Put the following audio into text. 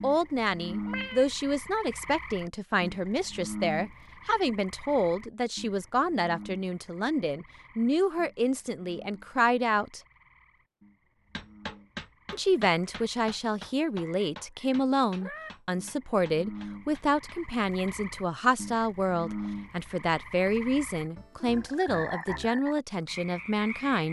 Old Nanny, though she was not expecting to find her mistress there, having been told that she was gone that afternoon to London, knew her instantly and cried out. Each event which I shall here relate came alone, unsupported, without companions into a hostile world, and for that very reason claimed little of the general attention of mankind.